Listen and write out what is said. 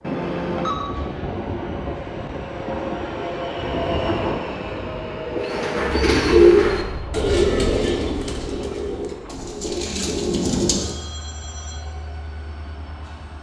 (no speech)